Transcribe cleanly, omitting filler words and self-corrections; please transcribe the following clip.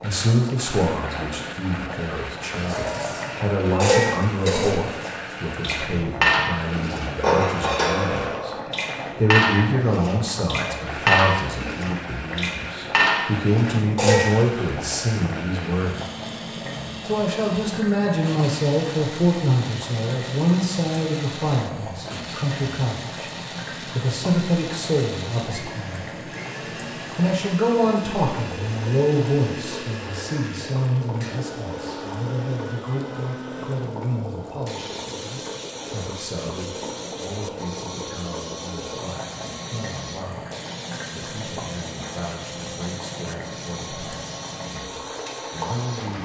A slew of the swans which eat Paris chatter had alighted under a porch with its pavement paved in gorgeous brilliance. They were greeted on all sides by thousands of happy ears, who came to meet them joyfully, singing these words: "So I shall just imagine myself for a fortnight or so at one side of the fireplace of a country cottage, with a sympathetic soul opposite me. And I shall go on talking in a low voice while the sea sounds in the distance and overhead the great black thread of wind Apollo weaves." And he sighed. All the beats of the pounding in his heart became louder as each of them approached the great square before the palace. "And I will be